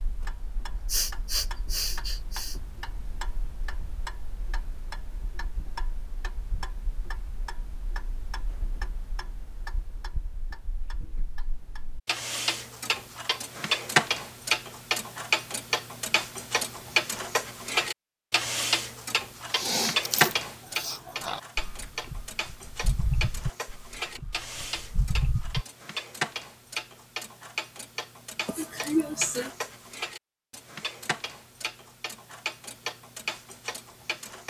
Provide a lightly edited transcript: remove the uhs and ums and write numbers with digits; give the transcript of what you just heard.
(no speech)